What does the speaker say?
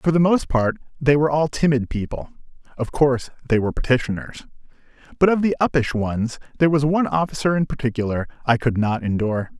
For the most part, they were all timid people. Of course, they were petitioners. But of the uppish ones, there was one officer in particular I could not endure.